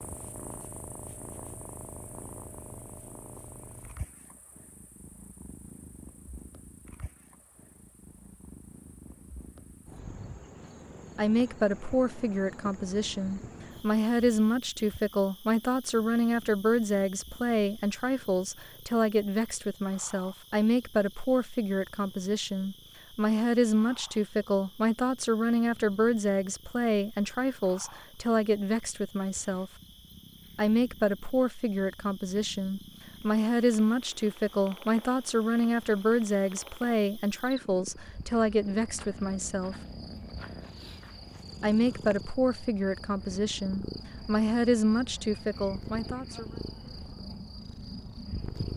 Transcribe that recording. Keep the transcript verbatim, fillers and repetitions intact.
I make but a poor figure at composition. My head is much too fickle. My thoughts are running after birds' eggs, play, and trifles, till I get vexed with myself. I make but a poor figure at composition. My head is much too fickle. My thoughts are running after birds' eggs, play, and trifles, till I get vexed with myself. I make but a poor figure at composition. My head is much too fickle. My thoughts are running after birds' eggs, play, and trifles, till I get vexed with myself. I make but a poor figure at composition. My head is much too fickle. My thoughts are...